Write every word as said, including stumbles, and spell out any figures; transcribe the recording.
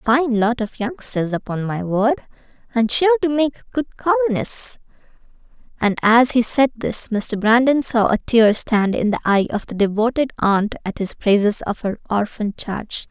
fine lot of youngsters, upon my word, and sure to make good colonists." And as he said this, Mister Brandon saw a tear stand in the eye of the devoted aunt at his praises of her orphan charge.